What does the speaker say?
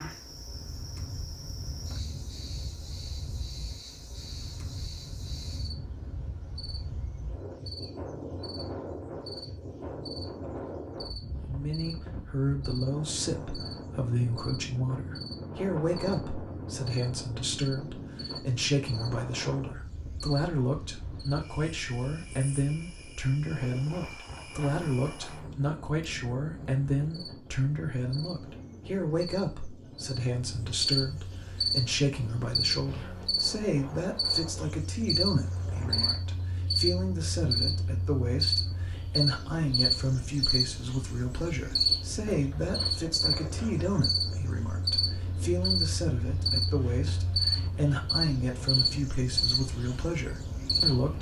Minnie heard the low sip of the encroaching water. "Here, wake up," said Hansen, disturbed, and shaking her by the shoulder. The latter looked, not quite sure, and then turned her head and looked. The latter looked, not quite sure, and then turned her head and looked. "Here, wake up," said Hansen, disturbed, and shaking her by the shoulder. "Say, that fits like a tea, don't it?" he remarked, feeling the set of it at the waist and eyeing it from a few paces with real pleasure. "Say, that fits like a tea, don't it?" he remarked, feeling the set of it at the waist and eyeing it from a few paces with real pleasure. He looked,